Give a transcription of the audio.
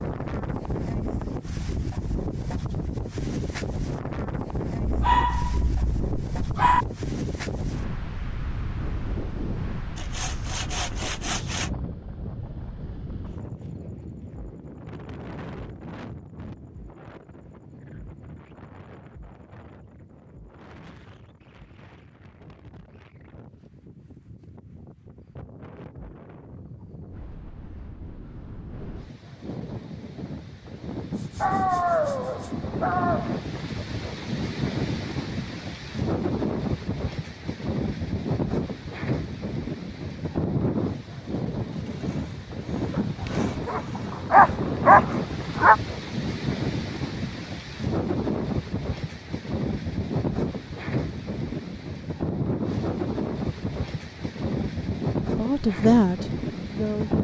Thought of that, though he